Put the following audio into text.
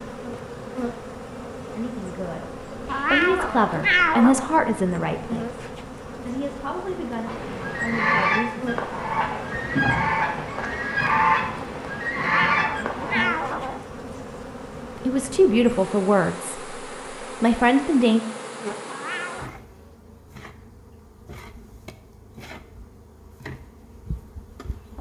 Anything good. But he's clever, and his heart is in the right place. And he has probably begun It was too beautiful for words. My friends and Dane.